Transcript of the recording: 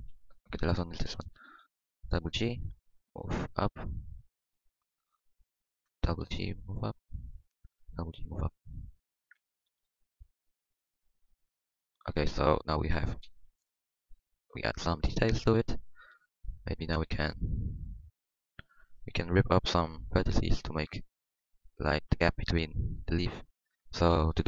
Okay, the last one is this one. Double G, move up. Double G, move up. Double G, move up. Okay, so now we add some details to it. Maybe now we can rip up some vertices to make like the gap between the leaf. So to